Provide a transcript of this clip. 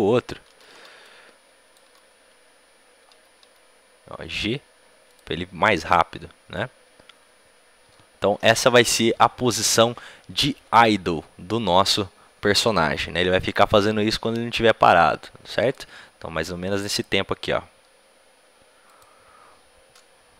outro. Ó, G, para ele mais rápido, né? Então essa vai ser a posição de idle do nosso personagem, né? Ele vai ficar fazendo isso quando ele não estiver parado, certo? Então mais ou menos nesse tempo aqui, ó.